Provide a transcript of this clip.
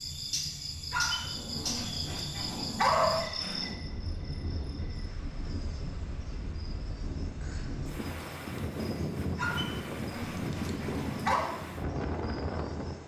(no speech)